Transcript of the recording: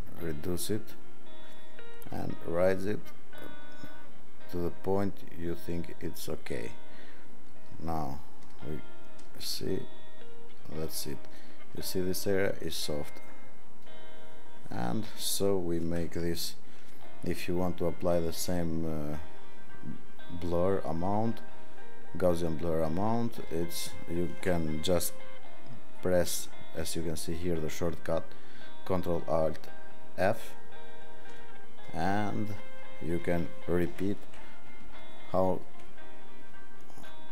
reduce it and raise it to the point you think it's okay. Now we see, that's it. You see this area is soft, and so we make this. If you want to apply the same blur amount, Gaussian blur amount, you can just press, as you can see here, the shortcut Ctrl Alt F, and you can repeat how